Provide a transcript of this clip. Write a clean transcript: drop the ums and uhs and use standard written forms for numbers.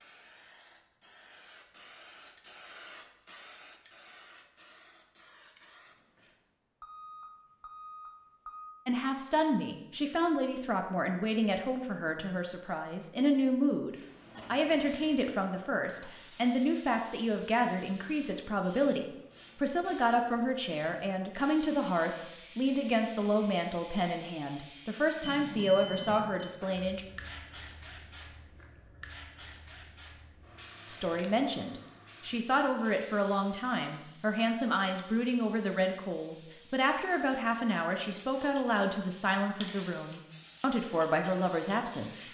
And half stunned me. She found Lady Throckmorton waiting at home for her, to her surprise, in a new mood. I have entertained it from the first, and the new facts that you have gathered increase its probability. Priscilla got up from her chair, and, coming to the hearth, leaned against the low mantel, pen in hand. The first time Theo ever saw her display an interest story mentioned. She thought over it for a long time, her handsome eyes brooding over the red coals, but after about half an hour she spoke out aloud to the silence of the room, accounted for by her lover's absence.